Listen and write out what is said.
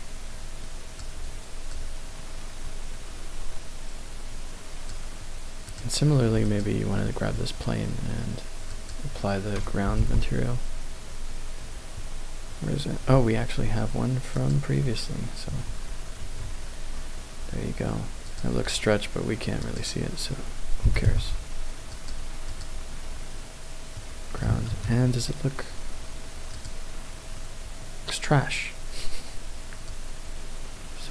And similarly, maybe you wanted to grab this plane and apply the ground material. Where is it? Oh, we actually have one from previously, so there you go. It looks stretched, but we can't really see it, so who cares? Ground. And does it look... looks trash.